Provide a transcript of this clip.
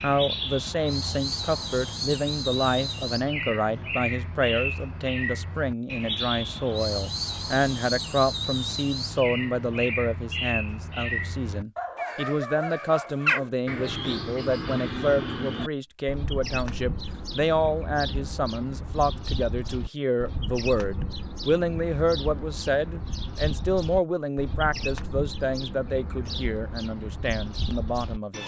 how the same St. Cuthbert, living the life of an anchorite, by his prayers obtained a spring in a dry soil, and had a crop from seed sown by the labor of his hands out of season. It was then the custom of the English people that when a clerk or priest came to a township, they all, at his summons, flocked together to hear the word, willingly heard what was said, and still more willingly practiced those things that they could hear and understand from the bottom of his